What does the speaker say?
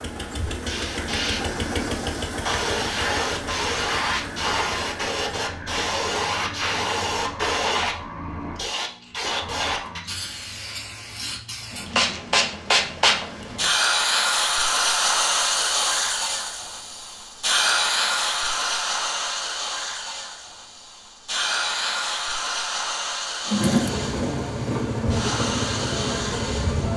(no speech)